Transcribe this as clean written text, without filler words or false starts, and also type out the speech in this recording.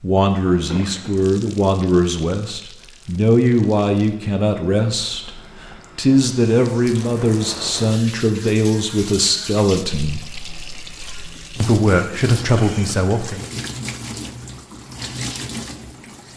Wanderers eastward, wanderers west, know you why you cannot rest? 'Tis that every mother's son travails with a skeleton. The work should have troubled me so often.